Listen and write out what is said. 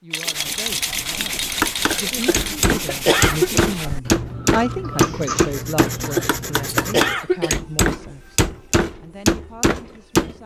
You are I think I quite so last word correctly, to count more selves. And then he passed into the small